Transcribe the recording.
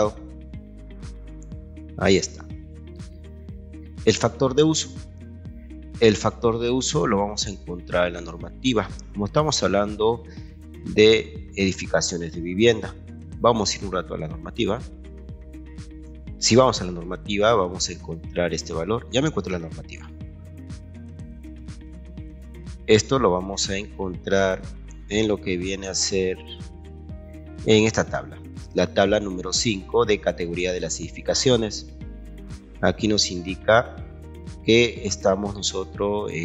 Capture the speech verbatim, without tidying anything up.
Ahí está. El factor de uso. El factor de uso lo vamos a encontrar en la normativa. Como estamos hablando de edificaciones de vivienda, vamos a ir un rato a la normativa. Si vamos a la normativa, vamos a encontrar este valor. Ya me encuentro la normativa. Esto lo vamos a encontrar en lo que viene a ser en esta tabla. La tabla número cinco de categoría de las edificaciones. Aquí nos indica que estamos nosotros